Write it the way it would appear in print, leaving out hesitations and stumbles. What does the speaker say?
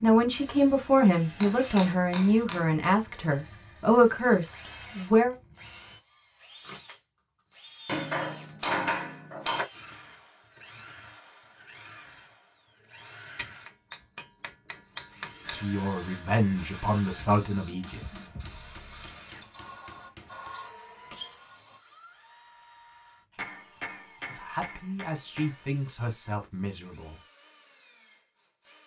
Now when she came before him, he looked on her and knew her, and asked her, O accursed, wherefore your revenge upon the Sultan of Egypt? As happy as she thinks herself miserable.